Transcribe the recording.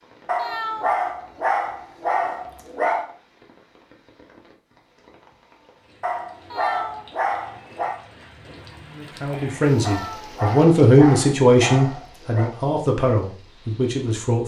Cowardly frenzy of one for whom the situation had half the peril with which it was fraught